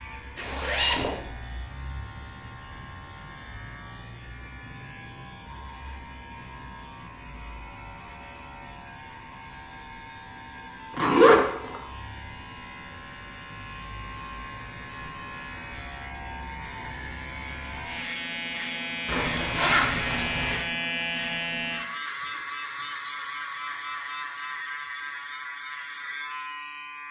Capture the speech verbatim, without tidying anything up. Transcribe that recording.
(no speech)